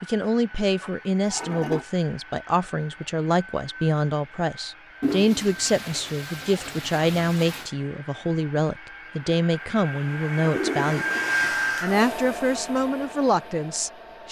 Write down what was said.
We can only pay for inestimable things by offerings which are likewise beyond all price. Deign to accept, monsieur, the gift which I now make to you of a holy relic. The day may come when you will know its value. And after a first moment of reluctance,